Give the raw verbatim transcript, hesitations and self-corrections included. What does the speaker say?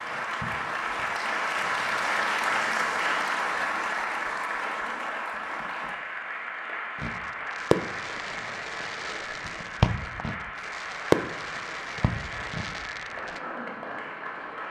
(no speech)